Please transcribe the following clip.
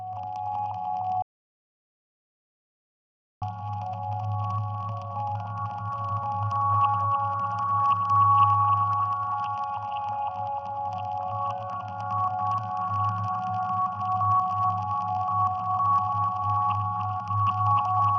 (no speech)